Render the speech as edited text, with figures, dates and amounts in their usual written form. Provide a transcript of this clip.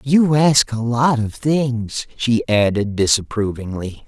You ask a lot of things, she added disapprovingly.